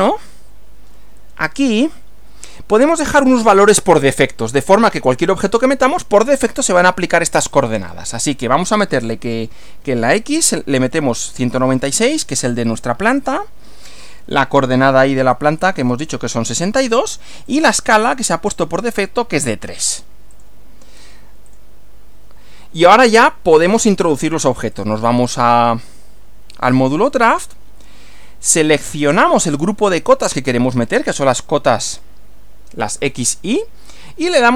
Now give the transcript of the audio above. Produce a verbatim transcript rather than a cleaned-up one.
¿no? Aquí podemos dejar unos valores por defectos, de forma que cualquier objeto que metamos, por defecto se van a aplicar estas coordenadas. Así que vamos a meterle que, que en la X le metemos ciento noventa y seis, que es el de nuestra planta, la coordenada ahí de la planta, que hemos dicho que son sesenta y dos, y la escala que se ha puesto por defecto, que es de tres. Y ahora ya podemos introducir los objetos. Nos vamos a, al módulo Draft, seleccionamos el grupo de cotas que queremos meter, que son las cotas, las X Y, y le damos